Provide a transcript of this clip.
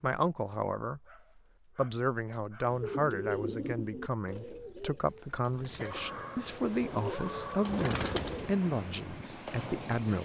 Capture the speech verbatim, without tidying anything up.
My uncle, however, observing how downhearted I was again becoming, took up the conversation. "Is for the office of board and lodgings at the Admiralty